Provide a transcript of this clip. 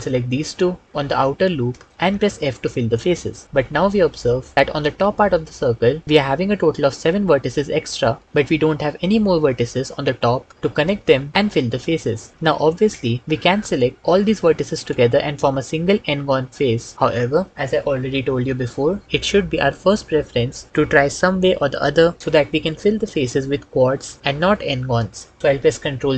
Select these two on the outer loop and press F to fill the faces. But now we observe that on the top part of the circle, we are having a total of 7 vertices extra, but we don't have any more vertices on the top to connect them and fill the faces. Now obviously, we can select all these vertices together and form a single n-gon face. However, as I already told you before, it should be our first preference to try some way or the other so that we can fill the faces with quads and not n-gons. So I'll press Ctrl